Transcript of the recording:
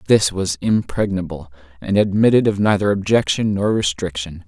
This was impregnable, and admitted of neither objection nor restriction.